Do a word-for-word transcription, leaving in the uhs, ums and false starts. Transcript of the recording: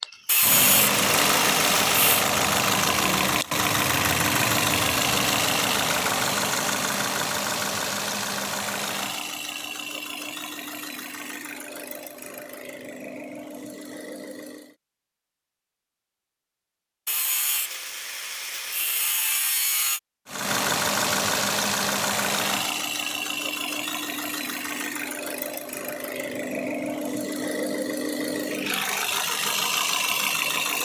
(no speech)